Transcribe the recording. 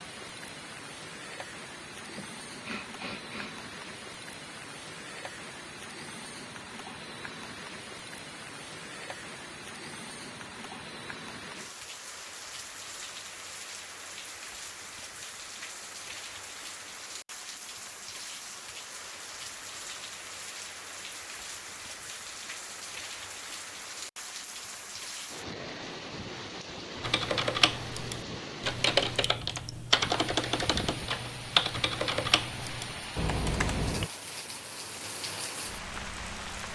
(no speech)